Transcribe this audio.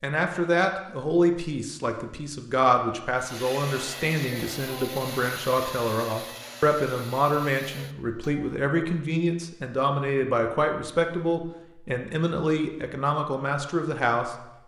And after that, a holy peace, like the peace of God, which passes all understanding, descended upon Brent Shaw Telerov, up in a modern mansion, replete with every convenience and dominated by a quite respectable and eminently economical master of the house,